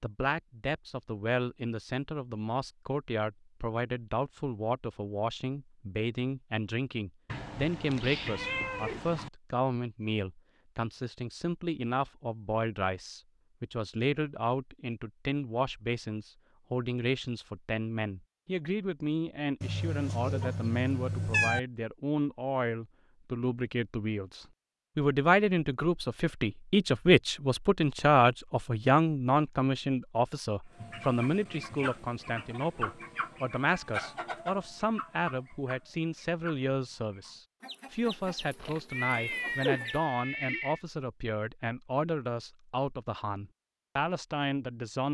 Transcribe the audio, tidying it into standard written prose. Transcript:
The black depths of the well in the center of the mosque courtyard provided doubtful water for washing, bathing, and drinking. Then came breakfast, our first government meal, consisting simply enough of boiled rice, which was ladled out into tin wash basins holding rations for 10 men. He agreed with me and issued an order that the men were to provide their own oil to lubricate the wheels. We were divided into groups of 50, each of which was put in charge of a young non-commissioned officer from the military school of Constantinople or Damascus, or of some Arab who had seen several years' service. Few of us had closed an eye when at dawn an officer appeared and ordered us out of the Khan. Palestine, the dishonor